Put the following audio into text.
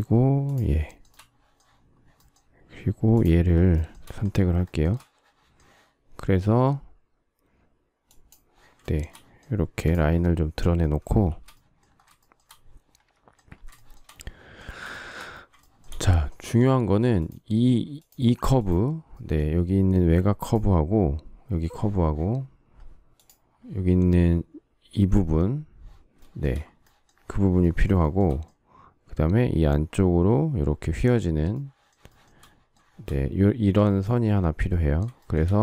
그리고 얘를 선택을 할게요. 그래서 이렇게 라인을 좀 드러내 놓고, 자, 중요한 거는 이 커브, 여기 있는 외곽 커브하고 여기 커브하고 여기 있는 이 부분, 그 부분이 필요하고, 그 다음에 이 안쪽으로 이렇게 휘어지는 이런 선이 하나 필요해요. 그래서